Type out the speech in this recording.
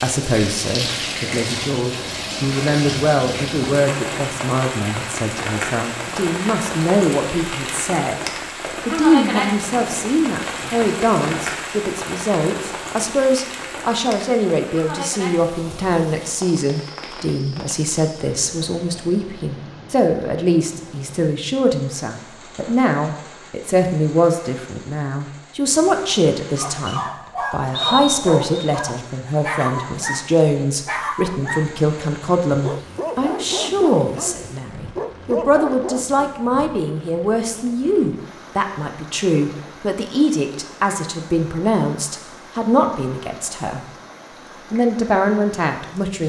I suppose so, said Lady George. She remembered well every word that Bess Mildmay had said to herself. The Dean must know what people had said. The Dean had himself seen that horrid dance with its results. I suppose I shall at any rate be able to see you up in town next season. The Dean, as he said this, was almost weeping. So, at least, he still assured himself. But now, it certainly was different now. She was somewhat cheered at this time by a high-spirited letter from her friend Mrs. Jones, written from Kilcudcodlem. I'm sure, said Mary, your brother would dislike my being here worse than you. That might be true, but the edict, as it had been pronounced, had not been against her. And then the Baron went out, muttering